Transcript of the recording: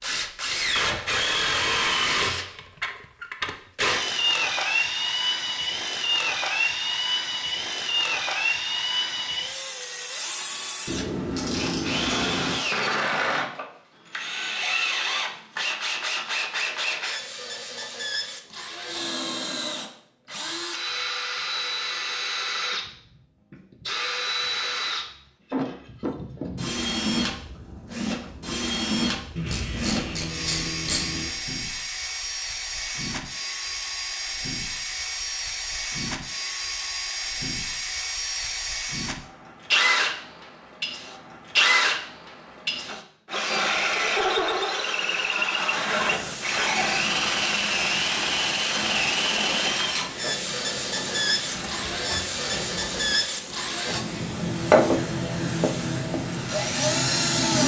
(no speech)